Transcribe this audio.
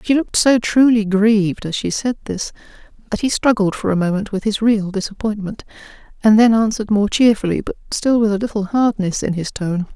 She looked so truly grieved as she said this, that he struggled for a moment with his real disappointment, and then answered more cheerfully, but still with a little hardness in his tone,